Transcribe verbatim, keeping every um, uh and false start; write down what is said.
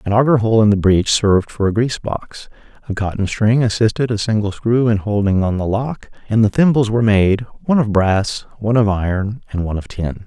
An auger hole in the breech served for a grease box. A cotton string assisted a single screw in holding on the lock, and the thimbles were made, one of brass, one of iron, and one of tin.